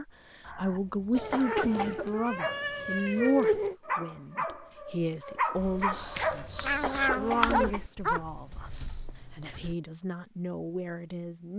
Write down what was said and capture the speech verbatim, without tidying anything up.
I will go with you to my brother, the North Wind. He is the oldest and strongest of all of us. And if he does not know where it is